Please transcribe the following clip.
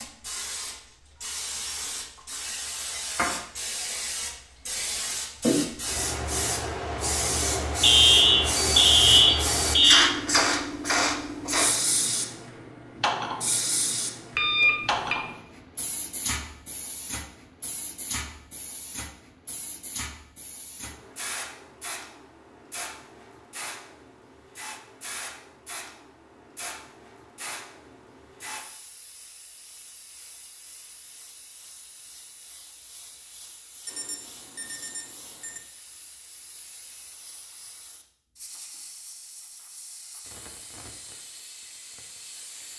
(no speech)